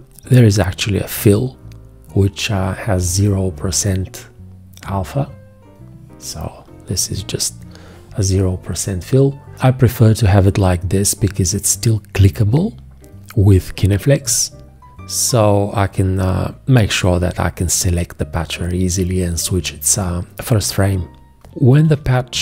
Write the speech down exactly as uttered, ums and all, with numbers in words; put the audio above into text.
There is actually a fill which uh, has zero percent alpha, so this is just a zero percent fill. I prefer to have it like this because it's still clickable with Kineflex, so I can uh, make sure that I can select the patch very easily and switch its uh, first frame. When the patch